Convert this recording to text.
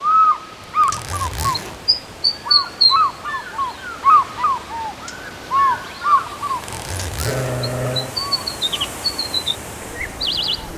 (no speech)